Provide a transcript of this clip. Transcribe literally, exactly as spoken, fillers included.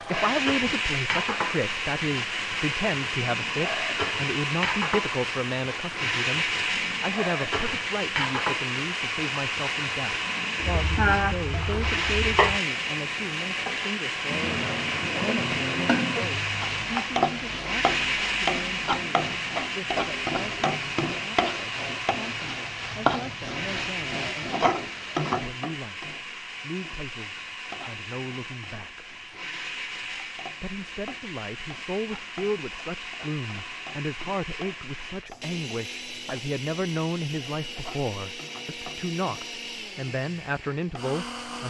If I were able to play such a trick, that is, pretend to have a fit, and it would not be difficult for a man accustomed to them, I should have a perfect right to use such a move to save myself from death. While to this day, there is a greater value on the two most distinguished royal men. New life, new places, and no looking back. But instead of delight, his soul was filled with such gloom, and his heart ached with such anguish as he had never known in his life before. Two knocks, and then, after an interval,